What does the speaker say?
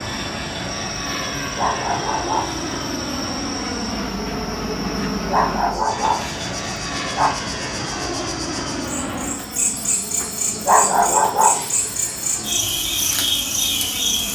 (no speech)